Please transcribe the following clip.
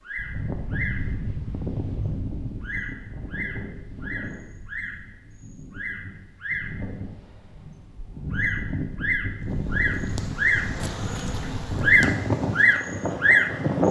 (no speech)